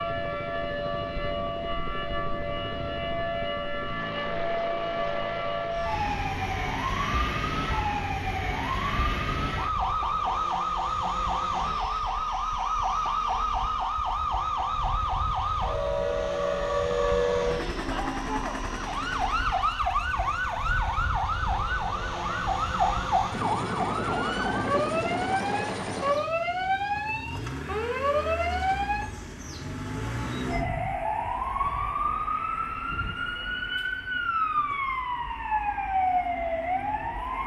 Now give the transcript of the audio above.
(no speech)